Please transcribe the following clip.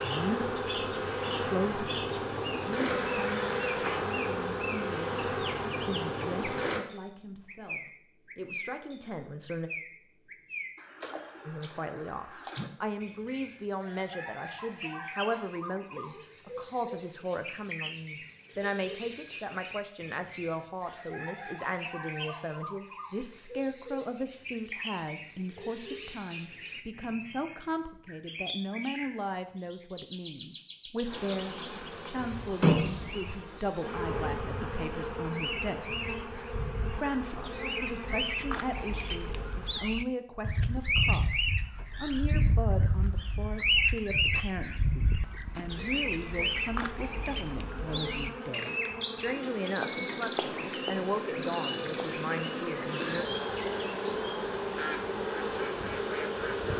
Like himself. It was striking 10 when Sir quietly off. I am grieved beyond measure that I should be, however remotely, a cause of this horror coming on me. Then I may take it that my question as to your heart wholeness is answered in the affirmative. This scarecrow of a suit has, in course of time, become so complicated that no man alive knows what it means. With their Chancellor looking through his double eyeglass at the papers on his desk. Grandfather, the question at issue is only a question of costs, a mere bud on the forest tree of the parent seed, and really will come to a settlement one of these days. Strangely enough, he slept and awoke at dawn with his mind clear and nervous.